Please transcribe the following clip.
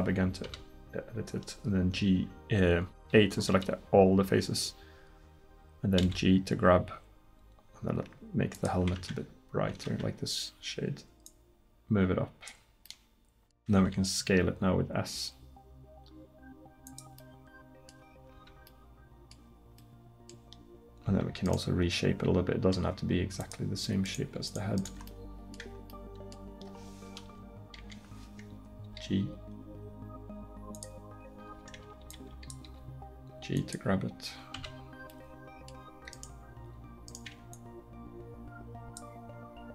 again to edit it, and then A to select all the faces, and then G to grab, and then make the helmet a bit brighter, like this shade. Move it up. And then we can scale it now with S. And then we can also reshape it a little bit. It doesn't have to be exactly the same shape as the head. G to grab it.